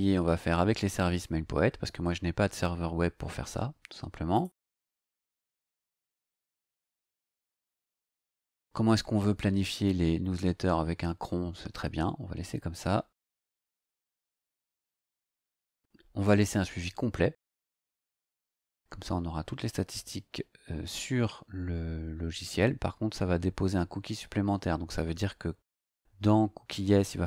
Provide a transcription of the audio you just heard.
Et on va faire avec les services MailPoet, parce que moi je n'ai pas de serveur web pour faire ça, tout simplement. Comment est-ce qu'on veut planifier les newsletters avec un cron? C'est très bien, on va laisser comme ça. On va laisser un suivi complet. Comme ça on aura toutes les statistiques sur le logiciel. Par contre ça va déposer un cookie supplémentaire. Donc ça veut dire que dans CookieYes, il va